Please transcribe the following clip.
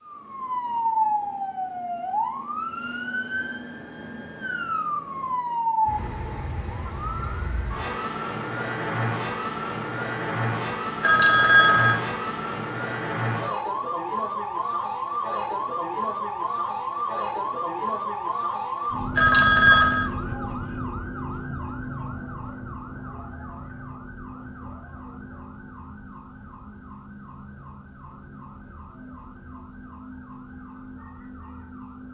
(no speech)